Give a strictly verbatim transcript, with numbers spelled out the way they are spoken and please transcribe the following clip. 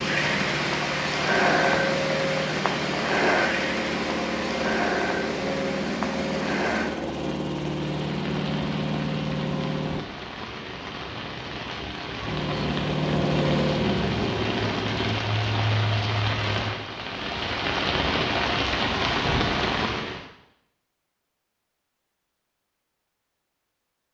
(no speech)